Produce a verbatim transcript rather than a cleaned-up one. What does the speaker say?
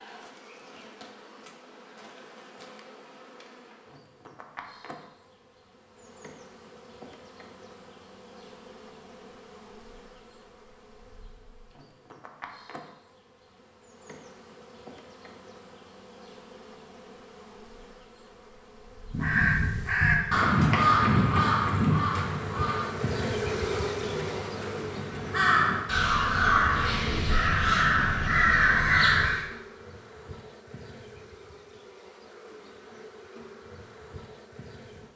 (no speech)